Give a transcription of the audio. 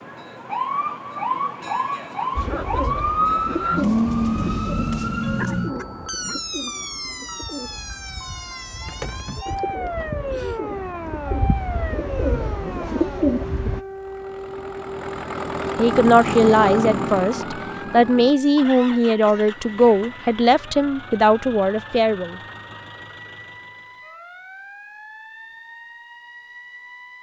He could not realize at first that Maisie, whom he had ordered to go, had left him without a word of farewell.